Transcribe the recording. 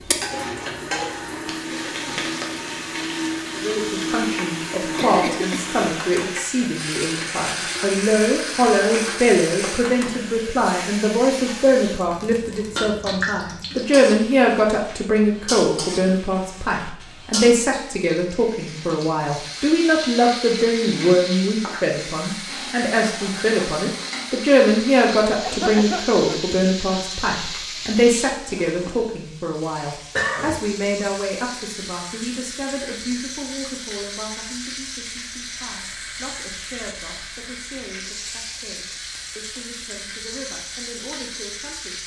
Function of heart and stomach were exceedingly entire. A low, hollow bellow prevented reply, and the voice of Bonaparte lifted itself on high. The German here got up to bring a coal for Bonaparte's pipe, and they sat together talking for a while. Do we not love the very worm we tread upon? And as we tread upon it, the German here got up to bring a coal for Bonaparte's pipe, and they sat together talking for a while. As we made our way up the Sabata, we discovered a beautiful waterfall about 150 feet high, not a sheer drop, but a series of cascades, which we returned to the river, and in order to accomplish